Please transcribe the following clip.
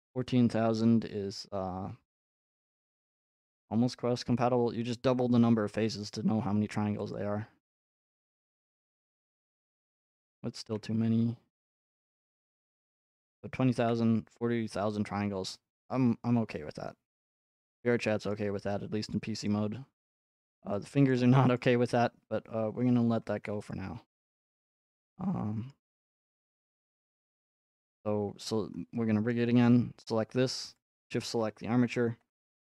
14,000 is almost cross compatible. You just double the number of faces to know how many triangles they are. That's still too many. So 20,000, 40,000 triangles. I'm okay with that. VRChat's okay with that, at least in PC mode. The fingers are not okay with that, but we're gonna let that go for now. So we're gonna rig it again. Select this. Shift select the armature.